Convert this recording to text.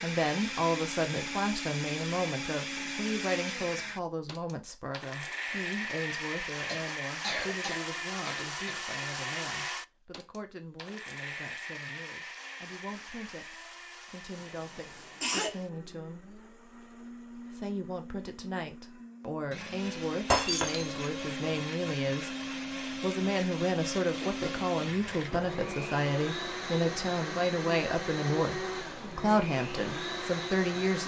And then, all of a sudden, it flashed on me in a moment of, who are you writing call those moments, Spargo? He, Ainsworth, or Aylmore, pleaded that he was robbed and duped by another man. But the court didn't believe him, and he got 7 years. And he won't print it, continued Elphick, clinging to him. Say you won't print it tonight. Or Ainsworth, Stephen Ainsworth, his name really is, was a man who ran a sort of what they call a mutual benefit society in a town right away up in the north. Cloudhampton, some 30 years